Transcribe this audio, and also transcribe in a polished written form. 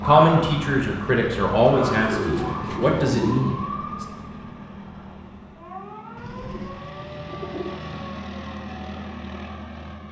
Common teachers or critics are always asking, what does it mean?